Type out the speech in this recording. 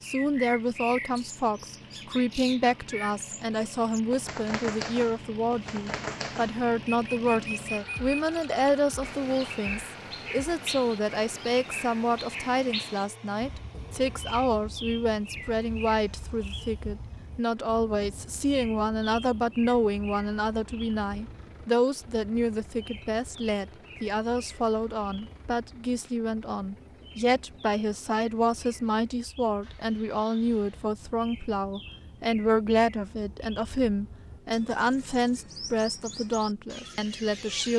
Soon therewithal comes Fox, creeping back to us, and I saw him whisper into the ear of the warden, but heard not the word he said. Women and elders of the Wolfings, is it so that I spake somewhat of tidings last night? 6 hours we went spreading wide through the thicket, not always seeing one another, but knowing one another to be nigh. Those that knew the thicket best led, the others followed on, but Gisli went on. Yet by his side was his mighty sword, and we all knew it for Throngplow, and were glad of it, and of him, and the unfenced breast of the dauntless, and let the shield